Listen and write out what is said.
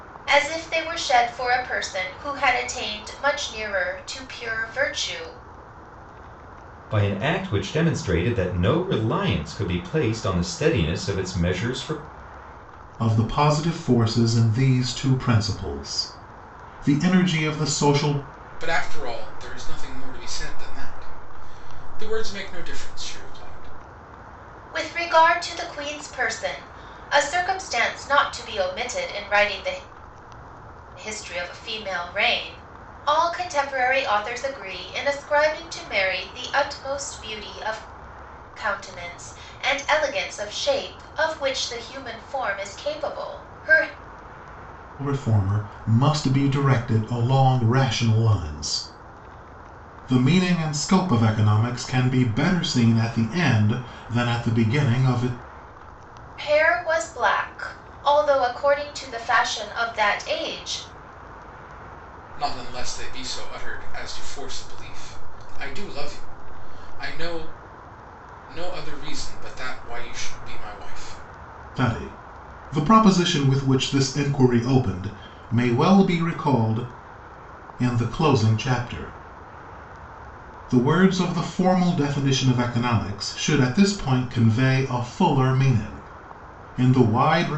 as if they were shed for a person who had attained much nearer to pure virtue. By an act which demonstrated that no reliance could be placed on the steadiness of its measures of the positive forces in these two principles, the energy of the social... But after all, there is nothing more to be said than that. The words make no difference, she replied. With regard to the Queen's person, a circumstance not to be omitted in writing the history of a female reign, all contemporary authors agree in ascribing to Mary the utmost beauty of countenance and elegance of shape of which the human form is capable. Her reformer must be directed along rational lines. The meaning and scope of economics can be better seen at the end than at the beginning of it. Hair was black, although according to the fashion of that age, not unless they be so uttered as to force a belief. I do love you. I know no other reason but that why you should be my wife. Daddy, the proposition with which this inquiry opened may well be recalled in the closing chapter. The words of the formal definition of economics should at this point convey a fuller meaning. In the wide